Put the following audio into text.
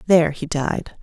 There he died.